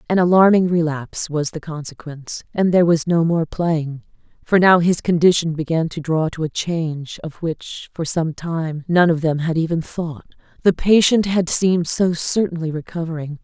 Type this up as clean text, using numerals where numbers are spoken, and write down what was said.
An alarming relapse was the consequence, and there was no more playing, for now his condition began to draw to a change of which, for some time, none of them had even thought. The patient had seemed so certainly recovering,